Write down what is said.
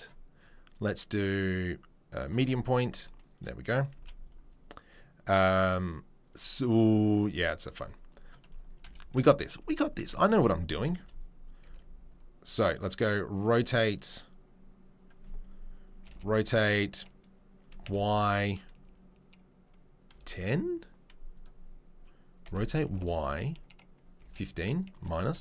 Let's do medium point. There we go. So yeah, it's a phone. We got this. We got this. I know what I'm doing. So let's go rotate. Rotate Y 10. Rotate Y 15 minus.